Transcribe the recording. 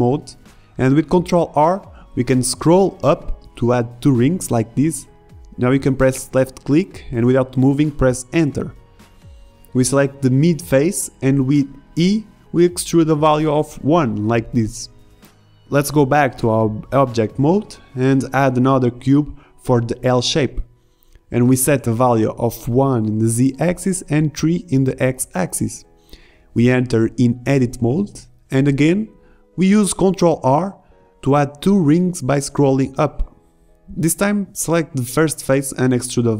mode. And with Ctrl R, we can scroll up to add 2 rings like this. Now you can press left click and without moving press enter. We select the mid face and with E we extrude a value of 1 like this. Let's go back to our object mode and add another cube for the L shape. And we set a value of 1 in the Z axis and 3 in the X axis. We enter in edit mode and again we use Ctrl R to add 2 rings by scrolling up. This time select the first face and extrude